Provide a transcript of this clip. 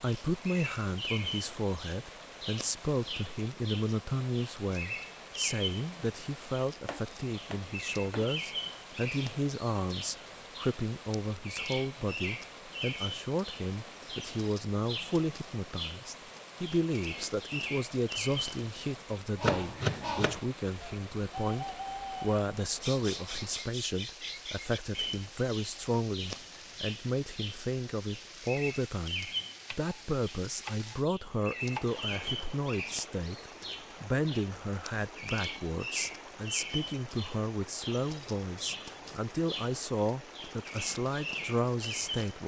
I put my hand on his forehead and spoke to him in a monotonous way, saying that he felt a fatigue in his shoulders and in his arms, creeping over his whole body, and assured him that he was now fully hypnotized. He believes that it was the exhausting heat of the day which weakened him to a point where the story of his patient affected him very strongly and made him think of it all the time. For that purpose I brought her into a hypnoid state, bending her head backwards and speaking to her with slow voice until I saw that a slight drowsy state